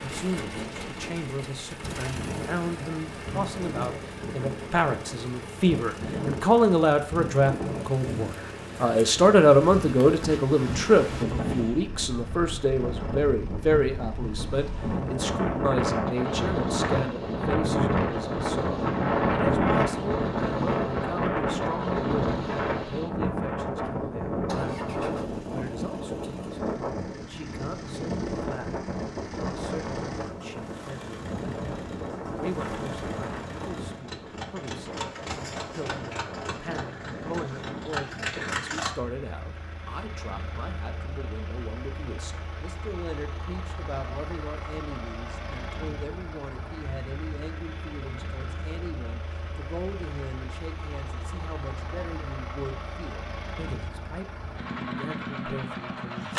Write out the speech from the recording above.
Presumably, the chamber of the sycophant found them tossing about in a paroxysm of fever and calling aloud for a draught of cold water. I started out a month ago to take a little trip of a few weeks, and the first day was very, very happily spent in scrutinizing nature and scanning the faces of those I saw. It was possible that I would strongly willing to pale the affections of a man, but it is also possible that she condescended to laugh, and certainly that she had we went close to her, full speed, panic, pulling at the board. As we started out, I dropped my hat from the window one with whisk. Mr. Leonard preached about loving our enemies and told everyone if he had any angry feelings towards anyone to go to him and shake hands and see how much better you would feel. He took his pipe and began to prepare for the